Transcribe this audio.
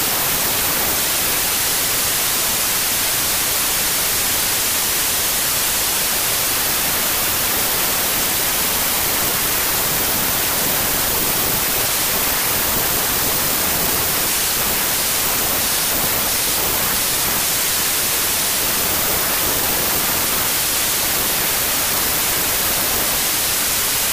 (no speech)